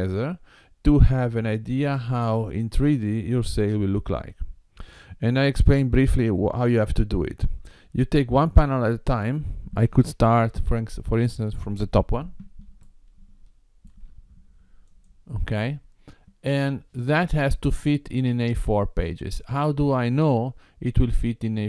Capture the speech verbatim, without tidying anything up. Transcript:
to have an idea how in three D your sail will look like. And I explain briefly how you have to do it. You take one panel at a time. I could start, for, for instance, from the top one. Okay, and that has to fit in an A four pages. How do I know it will fit in A